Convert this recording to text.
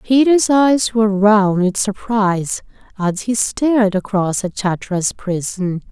Peter's eyes were round with surprise as he stared across at Chatra's prison.